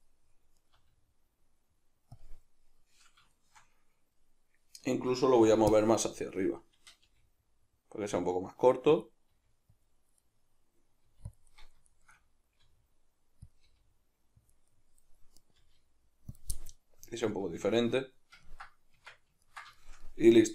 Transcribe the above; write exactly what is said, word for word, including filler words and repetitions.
Incluso lo voy a mover más hacia arriba, para que sea un poco más corto. Y sea un poco diferente. Y listo.